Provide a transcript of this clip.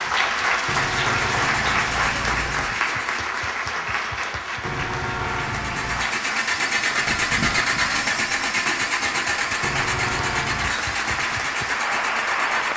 (no speech)